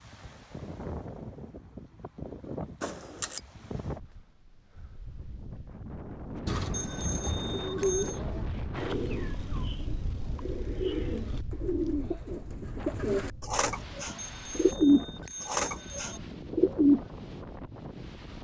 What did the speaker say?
(no speech)